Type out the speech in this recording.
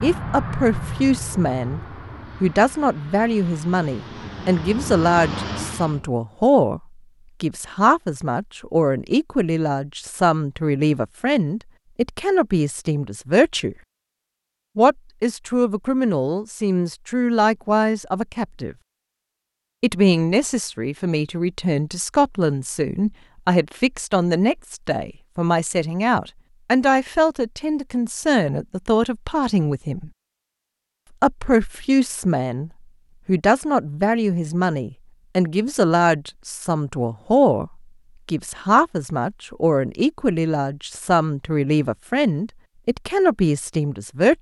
If a profuse man who does not value his money and gives a large sum to a whore gives half as much or an equally large sum to relieve a friend, it cannot be esteemed as virtue. What is true of a criminal seems true likewise of a captive. It being necessary for me to return to Scotland soon, I had fixed on the next day for my setting out, and I felt a tender concern at the thought of parting with him. A profuse man who does not value his money and gives a large sum to a whore gives half as much or an equally large sum to relieve a friend, it cannot be esteemed as virtue.